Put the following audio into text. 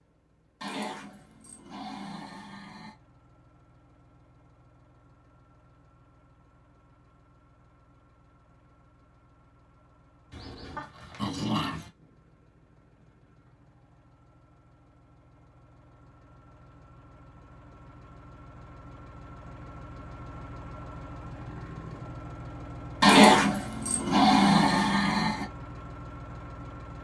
(no speech)